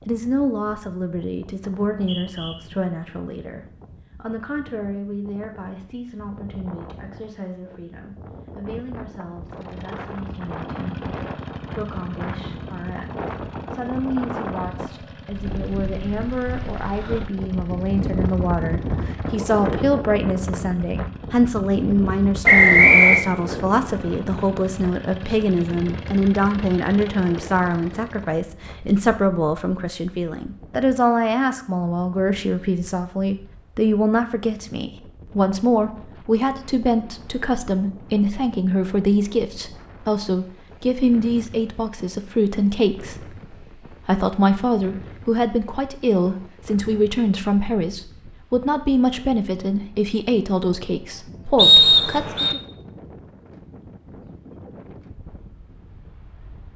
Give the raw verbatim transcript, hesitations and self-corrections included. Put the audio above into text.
It is no loss of liberty to subordinate ourselves to our natural leader. On the contrary, we thereby seize an opportunity to exercise our freedom, availing ourselves of the best means to accomplish our ends. Suddenly, as he watched, as if it were the amber or ivory beam of a lantern in the water, he saw a pale brightness ascending. Hence a latent minor strain in Aristotle's philosophy, the hopeless note of paganism, and in Dante an undertone of sorrow and sacrifice, inseparable from Christian feeling. "That is all I ask, Mullawelger," she repeated softly, "that you will not forget me." Once more, we had to bend to custom in thanking her for these gifts. Also, give him these eight boxes of fruit and cakes. I thought my father, who had been quite ill since we returned from Paris, would not be much benefited if he ate all those cakes. Hold, cut...